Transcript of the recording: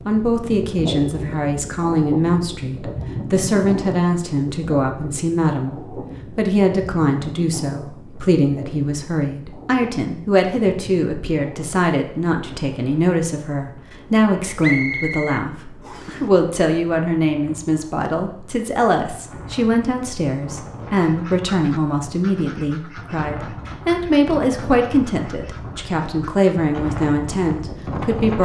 On both the occasions of Harry's calling in Mount Street, the servant had asked him to go up and see Madame, but he had declined to do so, pleading that he was hurried. Ireton, who had hitherto appeared decided not to take any notice of her, now exclaimed with a laugh, "I will tell you what her name is, Miss Bottle. 'Tis Ellis." She went downstairs, and, returning almost immediately, cried, "And Mabel is quite contented," which Captain Clavering was now intent could be brought